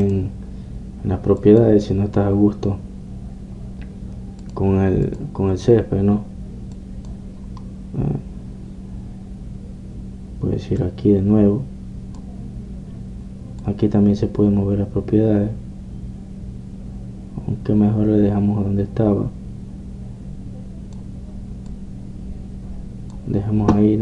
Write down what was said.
en las propiedades si no estás a gusto con el césped, ¿no? Puedes ir aquí de nuevo. Aquí también se puede mover las propiedades, aunque mejor le dejamos donde estaba. Dejamos ahí.